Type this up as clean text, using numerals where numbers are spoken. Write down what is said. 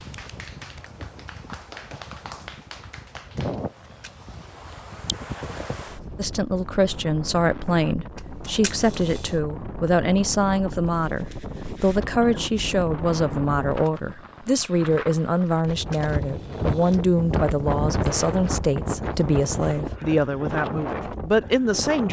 The distant little Christian saw it plain. She accepted it, too, without any sighing of the martyr, though the courage she showed was of the martyr order. This, reader, is an unvarnished narrative of one doomed by the laws of the Southern States to be a slave. The other without moving. But in the same